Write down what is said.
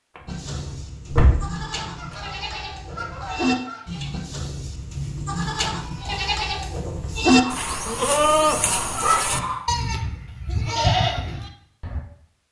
(no speech)